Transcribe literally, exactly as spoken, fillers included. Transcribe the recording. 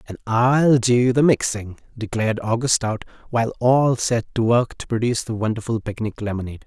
"And I'll do the mixing," declared August Stout, while all set to work to produce the wonderful picnic lemonade.